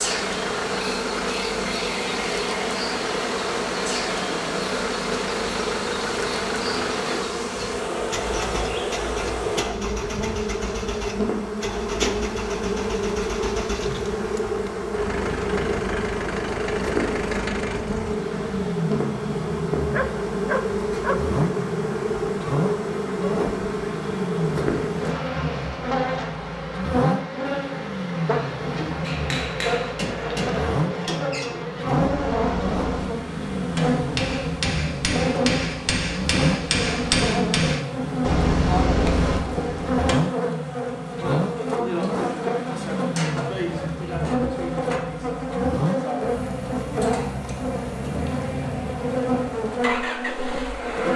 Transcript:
(no speech)